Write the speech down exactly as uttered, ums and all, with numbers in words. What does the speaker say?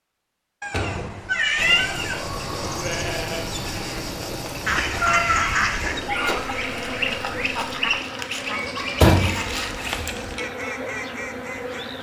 (no speech)